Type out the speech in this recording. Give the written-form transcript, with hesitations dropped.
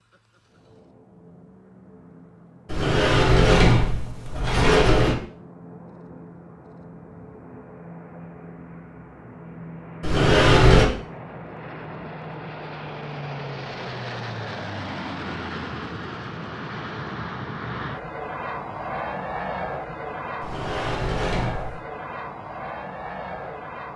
(no speech)